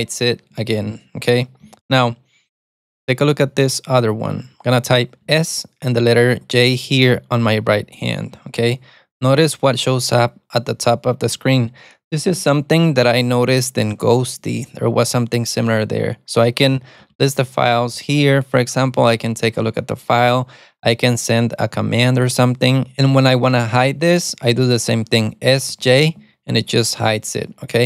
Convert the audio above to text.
It's it again, okay? Now, take a look at this other one. I'm gonna type S and the letter J here on my right hand, okay? Notice what shows up at the top of the screen. This is something that I noticed in Ghosty. There was something similar there. So I can list the files here. For example, I can take a look at the file. I can send a command or something. And when I wanna hide this, I do the same thing, SJ, and it just hides it, okay?